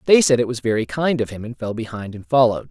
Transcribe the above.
They said it was very kind of him and fell behind and followed.